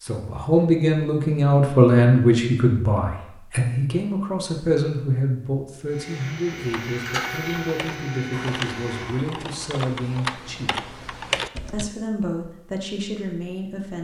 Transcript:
So Pahom began looking out for land which he could buy, and he came across a peasant who had bought 1,300 acres, but having got into difficulties was willing to sell again cheap. As for them both, that she should remain offended.